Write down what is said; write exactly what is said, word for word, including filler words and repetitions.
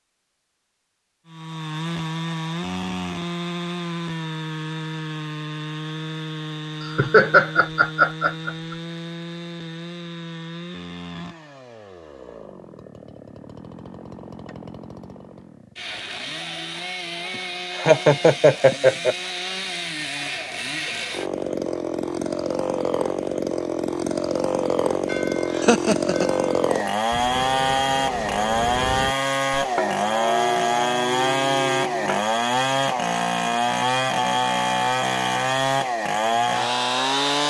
(no speech)